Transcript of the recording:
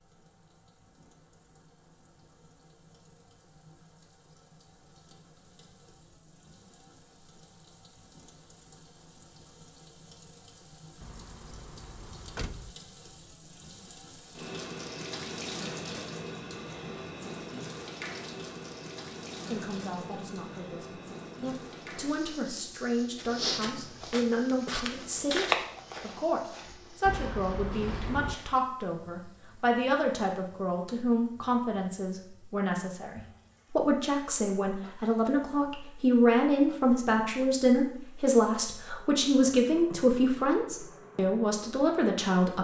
It comes out, but it's not purpose. Yeah. To enter a strange, dark house in an unknown pirate city? Of course, such a girl would be much talked over by the other type of girl to whom confidences were necessary. What would Jack say when, at 11 o'clock, he ran in from his bachelor's dinner, his last, which he was giving to a few friends? Was to deliver the child